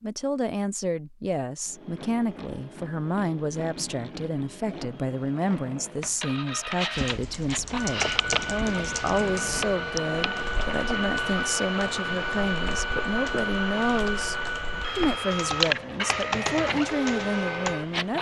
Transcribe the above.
Matilda answered yes, mechanically, for her mind was abstracted and affected by the remembrance this scene was calculated to inspire. Ellen was always so good, but I did not think so much of her kindness, but nobody knows. He meant for his reverence, but before entering within the room,